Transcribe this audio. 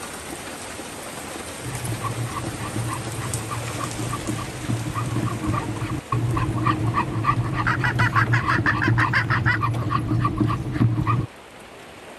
(no speech)